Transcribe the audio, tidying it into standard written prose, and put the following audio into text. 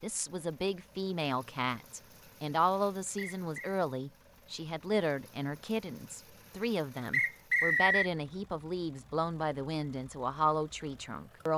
This was a big female cat, and although the season was early, she had littered, and her kittens, 3 of them, were bedded in a heap of leaves blown by the wind into a hollow tree trunk.